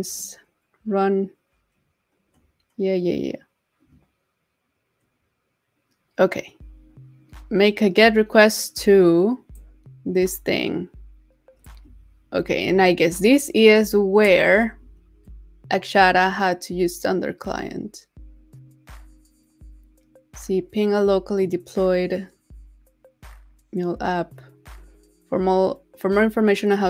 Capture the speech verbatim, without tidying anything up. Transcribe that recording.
Let's run. Yeah, yeah, yeah. Okay. Make a GET request to this thing. Okay, and I guess this is where Akshara had to use Thunder client. See, ping a locally deployed Mule app. For more, for more information on how